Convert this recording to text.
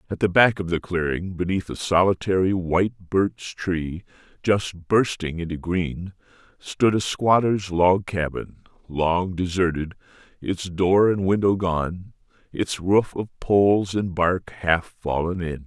At the back of the clearing, beneath a solitary white birch tree, just bursting into green, stood a squatter's log cabin, long deserted, its door and window gone, its roof of poles and bark half fallen in.